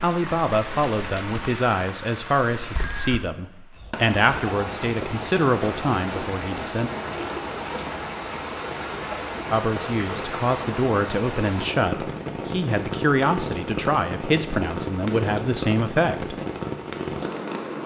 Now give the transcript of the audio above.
Ali Baba followed them with his eyes as far as he could see them, and afterwards stayed a considerable time before he descended. Baba's used to cause the door to open and shut. He had the curiosity to try if his pronouncing them would have the same effect.